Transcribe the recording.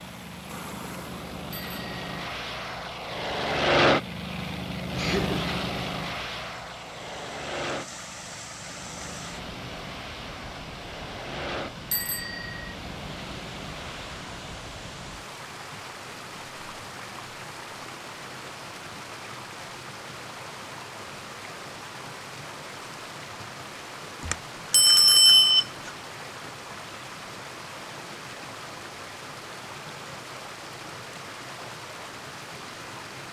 (no speech)